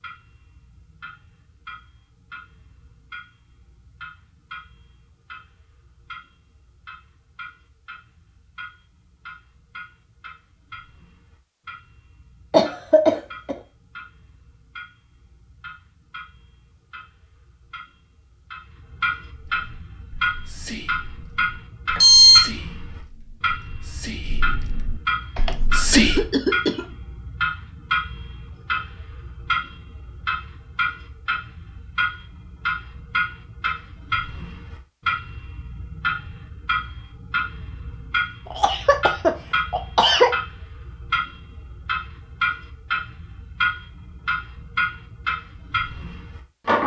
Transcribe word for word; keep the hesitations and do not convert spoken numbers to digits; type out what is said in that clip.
C, C, C, C.